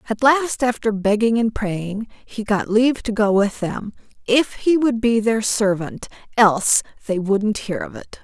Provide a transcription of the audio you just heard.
At last, after begging and praying, he got leave to go with them, if he would be their servant, else they wouldn't hear of it.